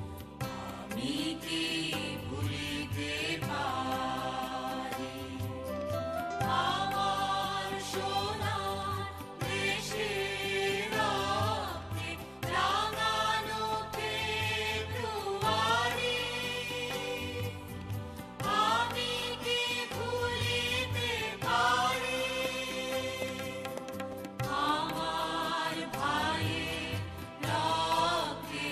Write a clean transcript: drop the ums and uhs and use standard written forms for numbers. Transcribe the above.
আমি কি ভুলিতে পারি আমার সোনার দেশের রক্তে রাঙানো ফেব্রুয়ারি আমি কি ভুলিতে পারি আমার ভাইয়ের